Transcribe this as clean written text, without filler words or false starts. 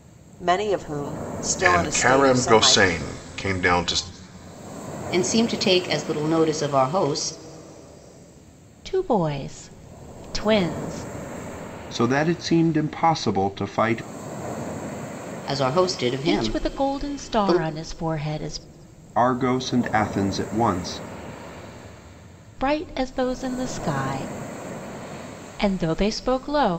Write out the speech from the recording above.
many of whom still in a state of semi-coma. And Karim Gossain came down to and seemed to take as little notice of our hosts. 2 boys, twins. So that it seemed impossible to fight, as our host did of him. Each with a golden star on his forehead as Argos and Athens at once, bright as those in the sky. And though they spoke low,